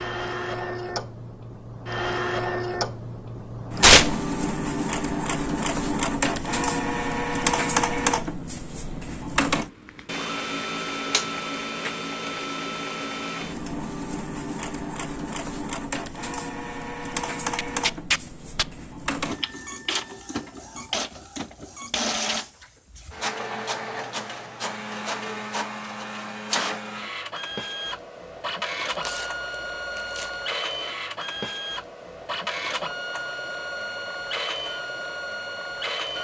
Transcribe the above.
(no speech)